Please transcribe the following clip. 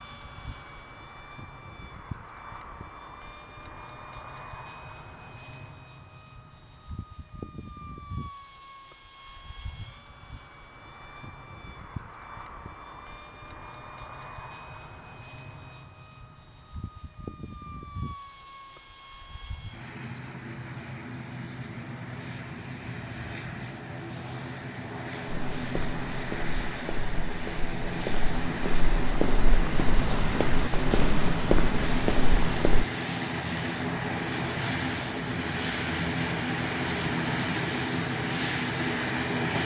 (no speech)